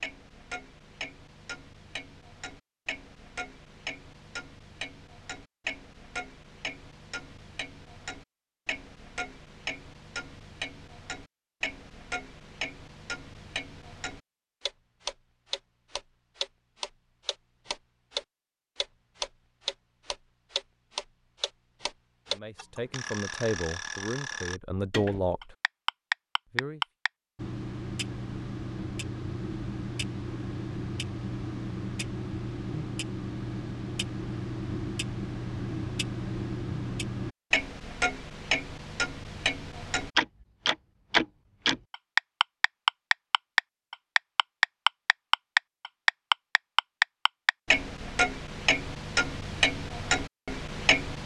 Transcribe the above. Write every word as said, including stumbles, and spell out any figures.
Mace taken from the table, the room cleared, and the door locked. Very